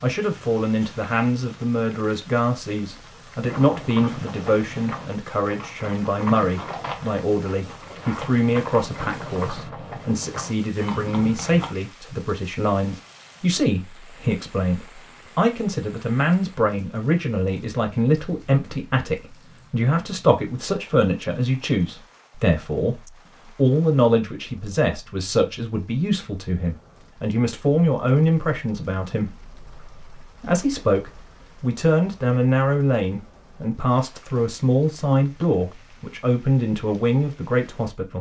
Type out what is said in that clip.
I should have fallen into the hands of the murderers Garces, had it not been for the devotion and courage shown by Murray, my orderly, who threw me across a pack horse, and succeeded in bringing me safely to the British lines. "You see," he explained, "I consider that a man's brain originally is like a little empty attic, and you have to stock it with such furniture as you choose. Therefore, all the knowledge which he possessed was such as would be useful to him, and you must form your own impressions about him." As he spoke, we turned down a narrow lane and passed through a small side door which opened into a wing of the great hospital.